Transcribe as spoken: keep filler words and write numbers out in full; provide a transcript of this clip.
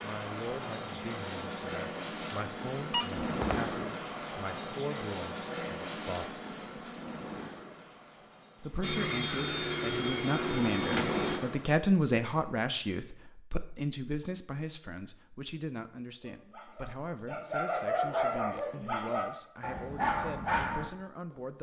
My Lord has given me this prayer, my home and my happiness, my poor boy and his father. The purser answered that he was not commander, that the captain was a hot rash youth, put into business by his friends which he did not understand, but however satisfaction should be made who was, I have already said, a prisoner on board